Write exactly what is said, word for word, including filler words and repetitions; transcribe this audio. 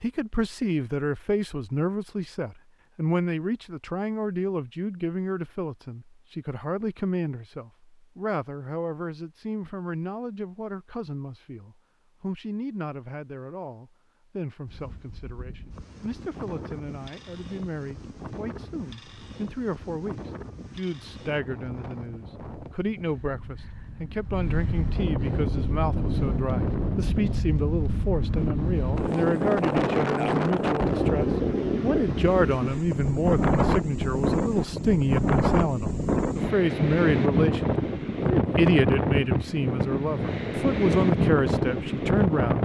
He could perceive that her face was nervously set, and when they reached the trying ordeal of Jude giving her to Phillotson, she could hardly command herself. Rather, however, as it seemed from her knowledge of what her cousin must feel, whom she need not have had there at all, than from self-consideration. Mister Phillotson and I are to be married quite soon, in three or four weeks. Jude staggered under the news, could eat no breakfast, and kept on drinking tea because his mouth was so dry. The speech seemed a little forced and unreal, and they regarded each other with mutual distress. What had jarred on him even more than the signature was a little sting he had been silent on, the phrase married relation. What an idiot it made him seem as her lover. Her foot was on the carriage step. She turned round.